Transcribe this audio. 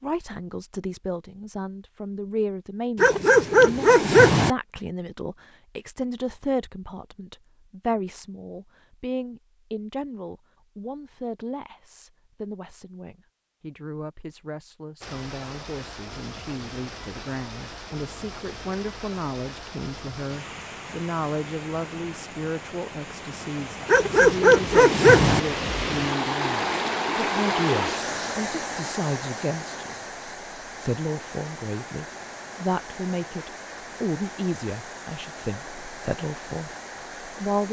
right angles to these buildings, and from the rear of the main one, exactly in the middle, extended a third compartment, very small, being, in general, 1/3 less than the western wing. He drew up his restless, home-bound horses, and she leaped to the ground. And a secret, wonderful knowledge came to her, the knowledge of lovely spiritual ecstasies, the realization of which she knew not. "But, my dear, and what decides against you?" said Lord Fawn gravely. "That will make it all the easier, I should think," said Lord Fawn. While the